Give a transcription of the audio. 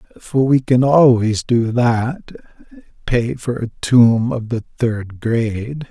For we can always do that, pay for a tomb of the 3rd grade.